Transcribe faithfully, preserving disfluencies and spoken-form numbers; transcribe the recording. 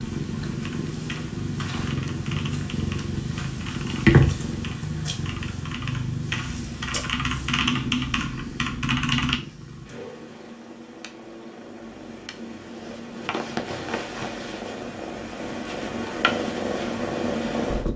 (no speech)